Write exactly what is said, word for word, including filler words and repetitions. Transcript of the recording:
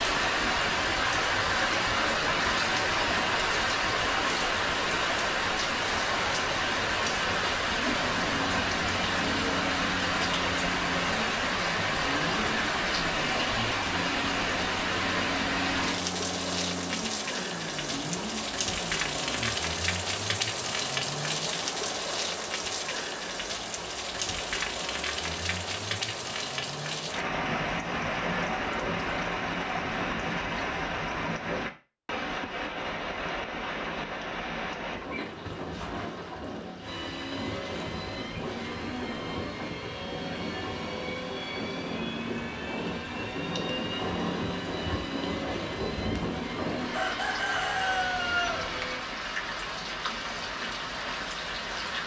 (no speech)